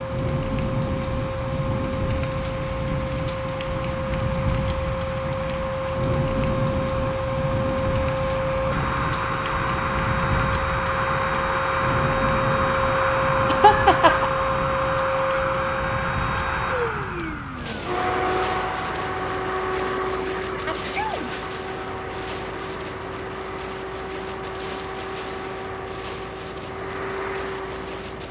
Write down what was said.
(no speech)